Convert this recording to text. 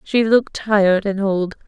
She looked tired and old,